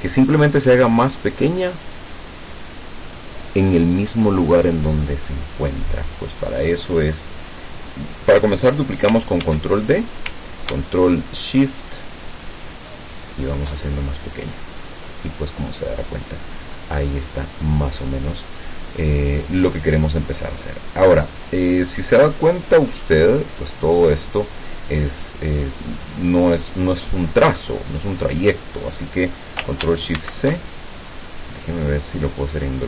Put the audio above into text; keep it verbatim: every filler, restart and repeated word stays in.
que simplemente se haga más pequeña en el mismo lugar en donde se encuentra. Pues para eso es, para comenzar duplicamos con control D, control shift y vamos haciendo más pequeña, y pues como se dará cuenta, ahí está más o menos eh, lo que queremos empezar a hacer. Ahora, eh, si se da cuenta usted, pues todo esto es, eh, no, es, no es un trazo, no es un trayecto, así que control shift C, déjeme ver si lo puedo hacer en